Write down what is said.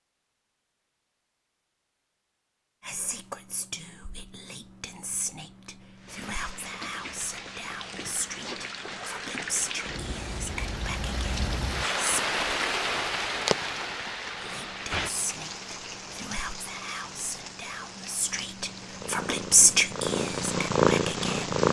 As secrets do, it leaked and snaked throughout the house and down the street, from lips to ears and back again. Leaked and snaked throughout the house and down the street, from lips to ears and back again.